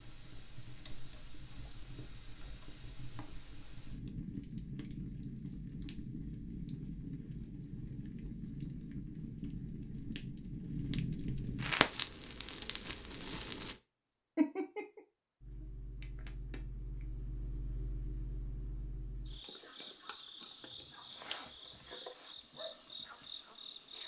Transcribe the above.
(no speech)